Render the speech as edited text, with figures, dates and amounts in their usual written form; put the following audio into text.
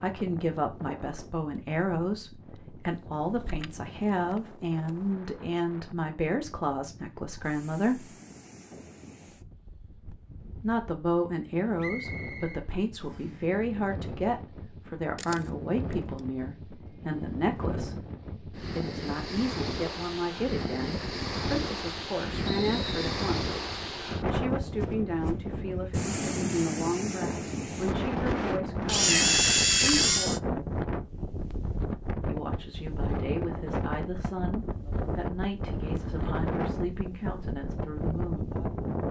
I can give up my best bow and arrows and all the paints I have and my bear's claws necklace, grandmother. Not the bow and arrows, but the paints will be very hard to get, for there are no white people near, and the necklace, it is not easy to get one like it again. The princess, of course, ran after it at once. She was stooping down to feel if it was hidden in the long grass when she heard a voice calling her, "Singapore." He watches you by day with his eye the sun. At night he gazes upon your sleeping countenance through the moon.